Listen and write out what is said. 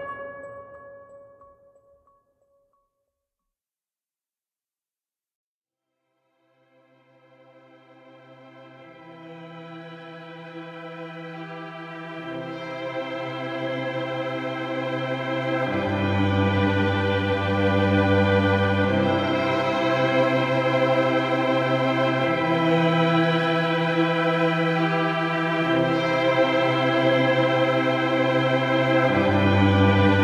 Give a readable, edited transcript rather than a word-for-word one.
(no speech)